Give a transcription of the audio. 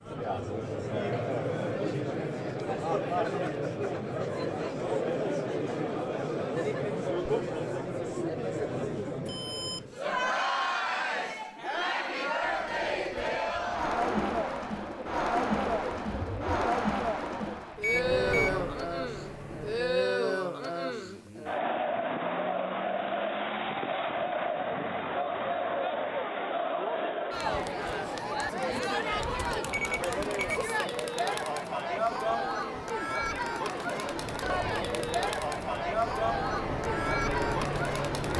(no speech)